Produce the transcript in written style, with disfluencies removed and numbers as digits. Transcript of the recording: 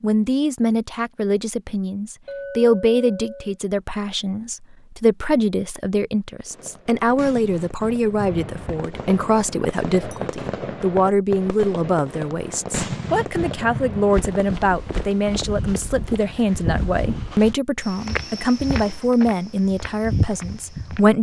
When these men attack religious opinions, they obey the dictates of their passions, to the prejudice of their interests. An hour later, the party arrived at the ford and crossed it without difficulty, the water being little above their waists. What can the Catholic lords have been about that they managed to let them slip through their hands in that way? Major Bertrand, accompanied by 4 men in the attire of peasants, went